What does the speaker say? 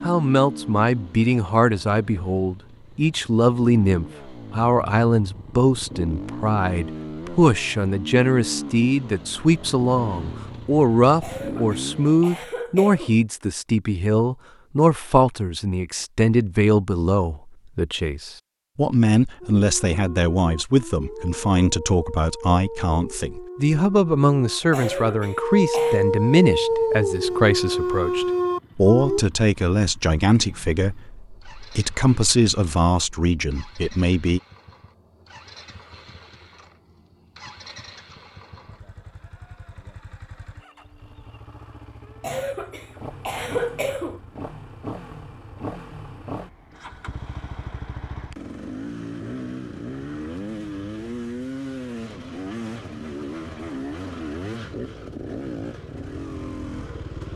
How melts my beating heart as I behold each lovely nymph our island's boast and pride push on the generous steed that sweeps along, or rough or smooth, nor heeds the steepy hill, nor falters in the extended vale below the chase. What men, unless they had their wives with them, can find to talk about I can't think. The hubbub among the servants rather increased than diminished as this crisis approached. Or, to take a less gigantic figure, it compasses a vast region. It may be